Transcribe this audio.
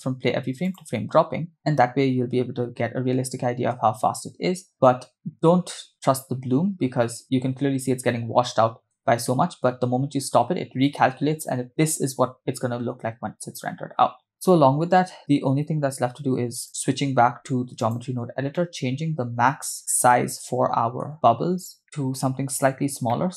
from play every frame to frame dropping, and that way you'll be able to get a realistic idea of how fast it is. But don't trust the bloom, because you can clearly see it's getting washed out by so much, but the moment you stop it, it recalculates, and this is what it's going to look like when it's rendered out. So along with that, the only thing that's left to do is switching back to the Geometry Node editor, changing the max size for our bubbles to something slightly smaller.